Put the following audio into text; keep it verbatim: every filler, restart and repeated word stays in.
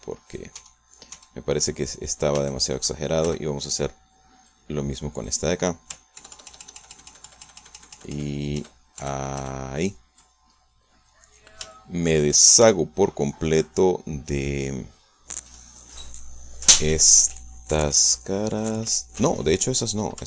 porque me parece que estaba demasiado exagerado, y vamos a hacer lo mismo con esta de acá. Y ahí me deshago por completo de estas caras. No, de hecho esas no,